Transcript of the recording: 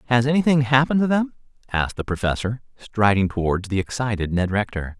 "Has anything happened to them?" asked the professor, striding towards the excited Ned Rector.